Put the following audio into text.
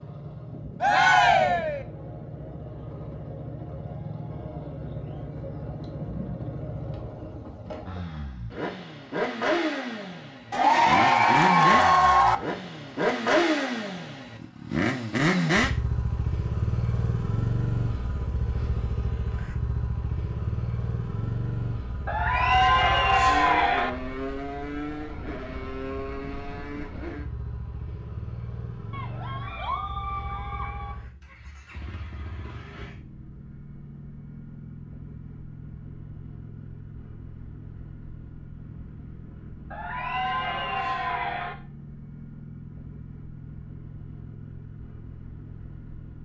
Hey!